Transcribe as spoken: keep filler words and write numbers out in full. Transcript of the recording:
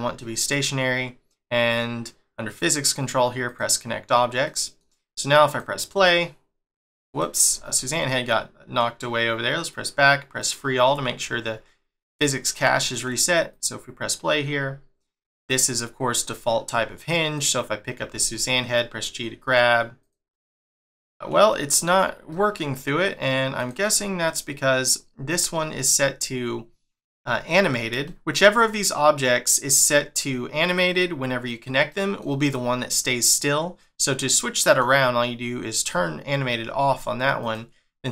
want to be stationary, and under physics control here, press connect objects. So now if I press play, whoops, uh, Suzanne had got knocked away over there. Let's press back, press free all to make sure the physics cache is reset. So if we press play here, this is of course default type of hinge. So if I pick up the Suzanne head, press G to grab, well, it's not working through it, and I'm guessing that's because this one is set to uh, animated. Whichever of these objects is set to animated whenever you connect them will be the one that stays still. So to switch that around, all you do is turn animated off on that one, then